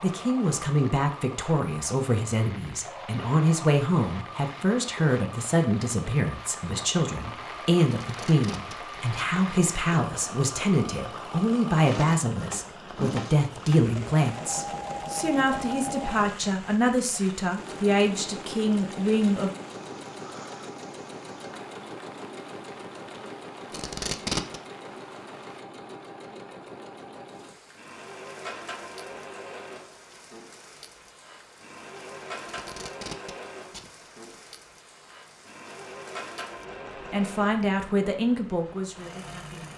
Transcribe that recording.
The king was coming back victorious over his enemies, and on his way home had first heard of the sudden disappearance of his children and of the queen, and how his palace was tenanted only by a basilisk with a death-dealing glance. Soon after his departure, another suitor, the aged King Ring of and find out whether Ingeborg was really happy.